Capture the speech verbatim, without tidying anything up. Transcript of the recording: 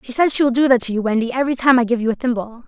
She says she will do that to you, Wendy, every time I give you a thimble.